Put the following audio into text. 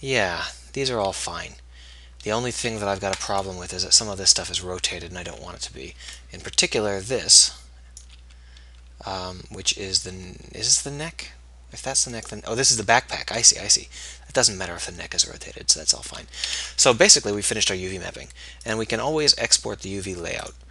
Yeah, these are all fine. The only thing that I've got a problem with is that some of this stuff is rotated and I don't want it to be. In particular, this, which is this the neck? If that's the neck, then oh, this is the backpack. I see. It doesn't matter if the neck is rotated, so that's all fine. So basically, we finished our UV mapping, and we can always export the UV layout.